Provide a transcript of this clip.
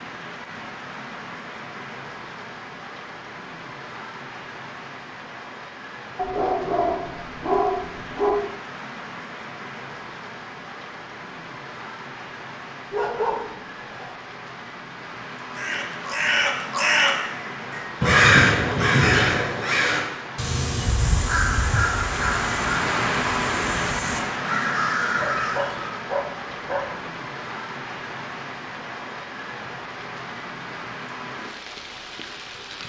(no speech)